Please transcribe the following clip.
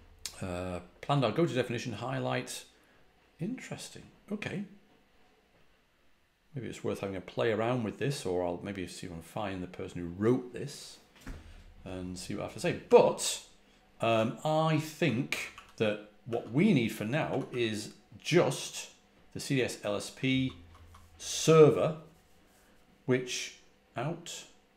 Planned out, go to definition, highlight. Interesting. Okay. Maybe it's worth having a play around with this, or I'll maybe see if I can find the person who wrote this and see what I have to say. But I think that what we need for now is just the CDS LSP server, which out